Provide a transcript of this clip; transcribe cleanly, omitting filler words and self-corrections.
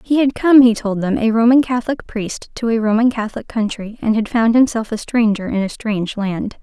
He had come, he told them, a Roman Catholic priest to a Roman Catholic country, and had found himself a stranger in a strange land.